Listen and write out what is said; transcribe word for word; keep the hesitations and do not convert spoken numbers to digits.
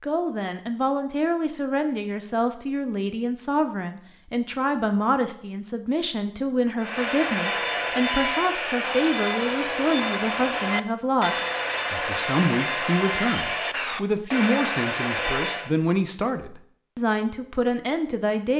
Go then, and voluntarily surrender yourself to your lady and sovereign, and try by modesty and submission to win her forgiveness, and perhaps her favor will restore you the husband you have lost." After some weeks he returned, with a few more cents in his purse than when he started. "Designed to put an end to thy days.